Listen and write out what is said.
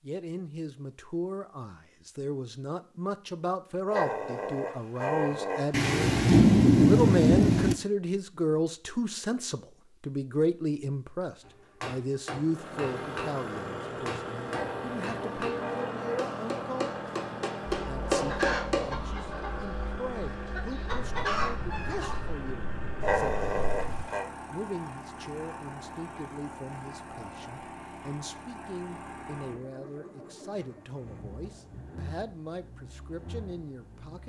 Yet in his mature eyes there was not much about Ferralti to arouse admiration. The little man considered his girls too sensible to be greatly impressed by this youthful Italian's personality. Did you have to pay a little more, Uncle? And pray, who prescribed this for you? Said the man, moving his chair instinctively from his patient, and speaking in a rather excited tone of voice. I had my prescription in your pocket.